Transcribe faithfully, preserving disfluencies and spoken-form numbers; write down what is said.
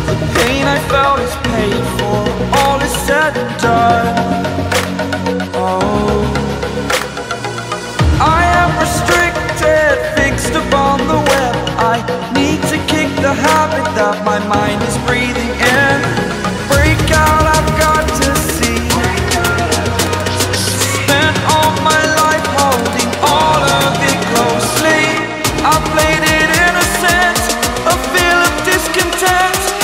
The pain I felt is paid for, all is said and done. Oh, I am restricted, fixed upon the web. I need to kick the habit that my mind is breathing in. Break out, I've got to see. Spent all my life holding all of it closely. I played it innocent, a feel of discontent.